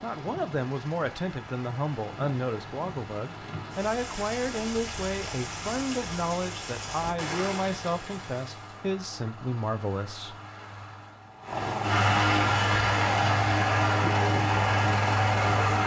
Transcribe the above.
Not one of them was more attentive than the humble, unnoticed Wogglebug, and I acquired in this way a fund of knowledge that I will myself confess is simply marvelous.